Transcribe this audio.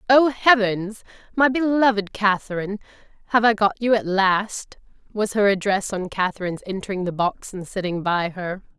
"Oh, heavens! My beloved Catherine! Have I got you at last?" was her address on Catherine's entering the box and sitting by her.